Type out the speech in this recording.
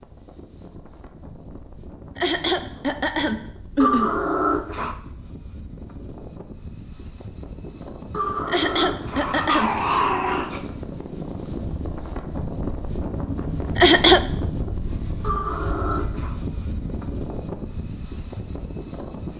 (no speech)